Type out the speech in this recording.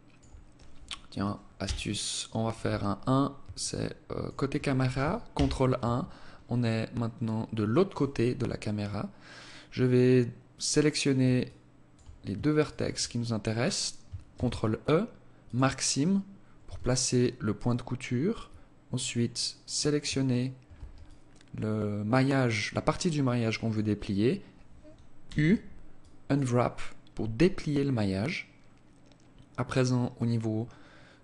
Tiens, astuce, on va faire un 1, c'est côté caméra, CTRL 1, on est maintenant de l'autre côté de la caméra. Je vais sélectionner les deux vertex qui nous intéressent, CTRL E, marque sim pour placer le point de couture, ensuite sélectionner le maillage, la partie du maillage qu'on veut déplier, U, unwrap pour déplier le maillage. À présent, au niveau